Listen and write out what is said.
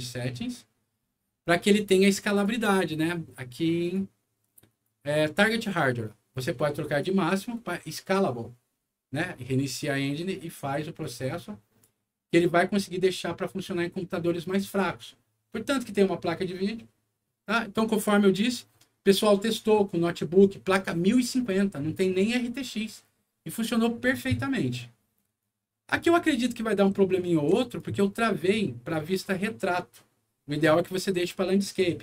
settings, para que ele tenha escalabilidade, né? Aqui em Target Hardware, você pode trocar de máximo para Scalable, né? Reinicia a engine e faz o processo que ele vai conseguir deixar para funcionar em computadores mais fracos. Portanto, que tem uma placa de vídeo. Tá? Então, conforme eu disse, o pessoal testou com notebook, placa 1050, não tem nem RTX. E funcionou perfeitamente. Aqui eu acredito que vai dar um probleminha ou outro, porque eu travei para vista retrato. O ideal é que você deixe para landscape.